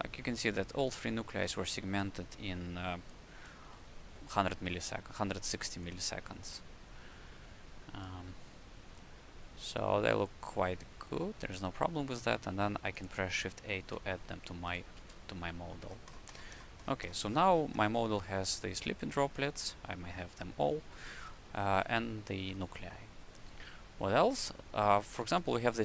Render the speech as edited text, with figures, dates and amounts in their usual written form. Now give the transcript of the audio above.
Like you can see that all 3 nuclei were segmented in 160 milliseconds. So they look quite good. There's no problem with that. And then I can press Shift A to add them to my model. Okay, so now my model has the sleeping droplets. I might have them all, and the nuclei. What else? For example, we have this